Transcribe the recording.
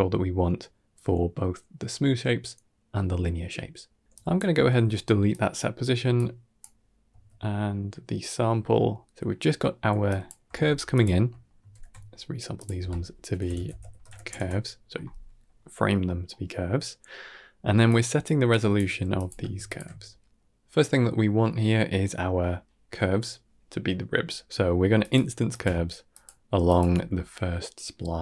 that we want for both the smooth shapes and the linear shapes. I'm going to go ahead and just delete that set position and the sample. So we've just got our curves coming in. Let's resample these ones to be curves. So frame them to be curves. And then we're setting the resolution of these curves. First thing that we want here is our curves to be the ribs. So we're going to instance curves along the first spline.